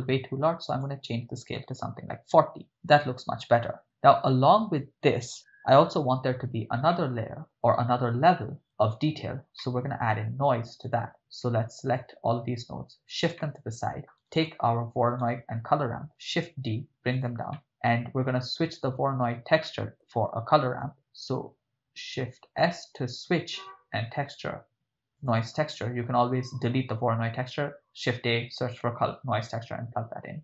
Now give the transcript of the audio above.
way too large, so I'm going to change the scale to something like 40. That looks much better. Now, along with this, I also want there to be another layer or another level of detail. So we're going to add in noise to that. So let's select all of these nodes, shift them to the side, take our Voronoi and color ramp, shift D, bring them down. And we're going to switch the Voronoi texture for a color ramp. So shift S to switch and texture, noise texture. You can always delete the Voronoi texture, shift A, search for noise texture and plug that in.